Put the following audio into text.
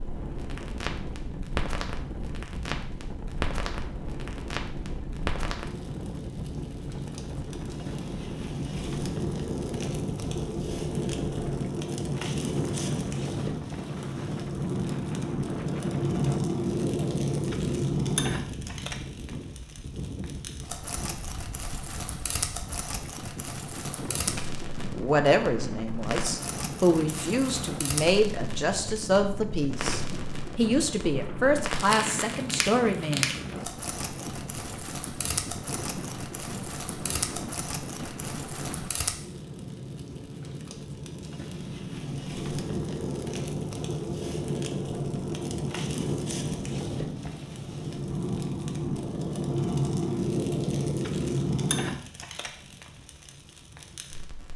Whatever his name was, who refused to be made a justice of the peace. He used to be a first-class second-story man.